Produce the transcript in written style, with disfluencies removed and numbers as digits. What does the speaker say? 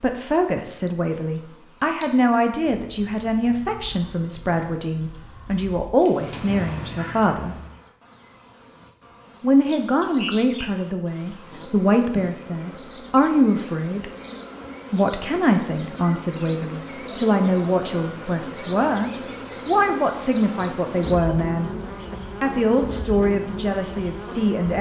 "But Fergus," said Waverley, "I had no idea that you had any affection for Miss Bradwardine, and you were always sneering at her father." When they had gone a great part of the way, the White Bear said, "Are you afraid?" "What can I think," answered Waverley, "till I know what your requests were?" "Why, what signifies what they were, man? At the old story of the jealousy at sea and